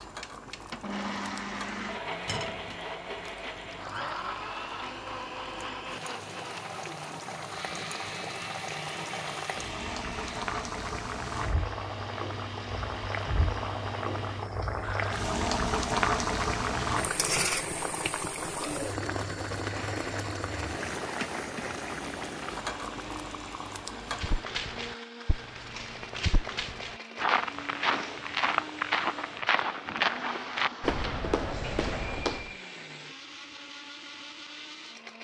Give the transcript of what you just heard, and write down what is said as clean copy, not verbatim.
(no speech)